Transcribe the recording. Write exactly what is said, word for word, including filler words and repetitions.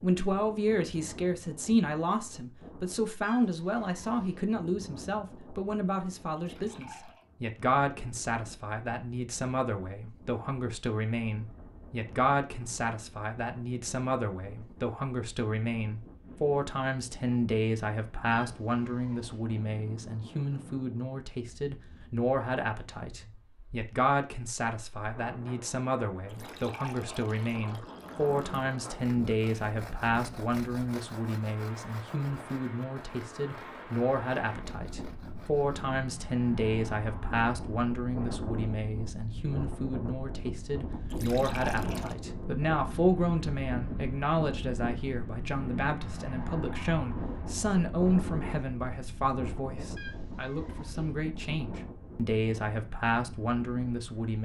When twelve years he scarce had seen, I lost him, but so found as well I saw he could not lose himself, but went about his father's business. Yet God can satisfy that need some other way, though hunger still remain. Yet God can satisfy that need some other way, though hunger still remain. Four times ten days I have passed wandering this woody maze, and human food nor tasted, nor had appetite. Yet God can satisfy that need some other way, though hunger still remain. Four times ten days I have passed wandering this woody maze, and human food nor tasted, nor had appetite. Four times ten days I have passed wandering this woody maze, and human food nor tasted, nor had appetite. But now, full grown to man, acknowledged as I hear by John the Baptist, and in public shown, son owned from heaven by his Father's voice, I looked for some great change. Days I have passed wandering this woody maze.